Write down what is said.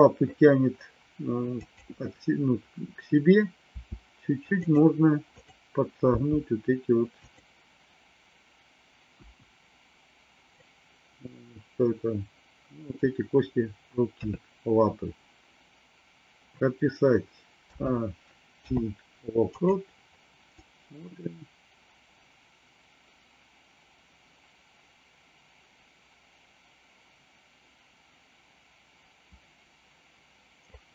папу тянет к себе, чуть-чуть можно подсогнуть вот эти вот, что это, вот эти кости руки, лапы. Прописать локрут. Смотрим.